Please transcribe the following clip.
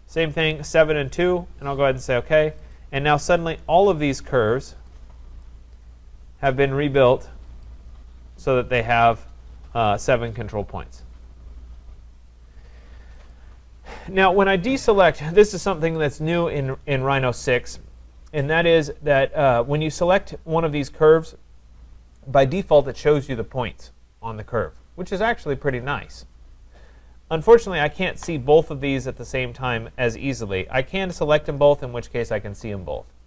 Same thing, 7 and 2, and I'll go ahead and say OK. And now suddenly all of these curves have been rebuilt so that they have 7 control points. Now when I deselect, this is something that's new in Rhino 6, and that is that when you select one of these curves, by default it shows you the points on the curve, which is actually pretty nice. Unfortunately, I can't see both of these at the same time as easily. I can select them both, in which case I can see them both.